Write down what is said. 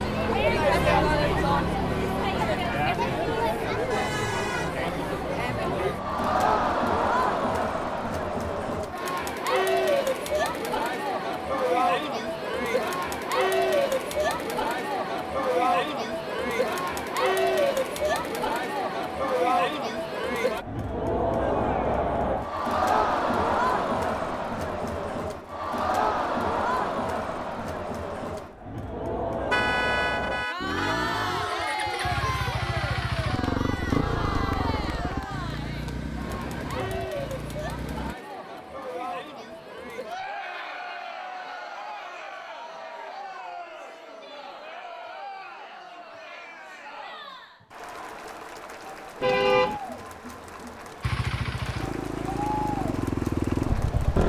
(no speech)